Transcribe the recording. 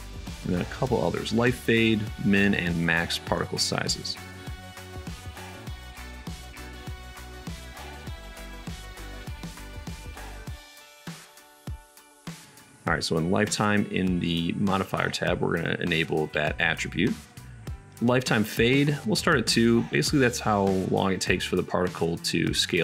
and then a couple others, light fade, min, and max particle sizes. All right, so in lifetime, in the modifier tab, we're gonna enable that attribute. Lifetime fade, we'll start at 2. Basically, that's how long it takes for the particle to scale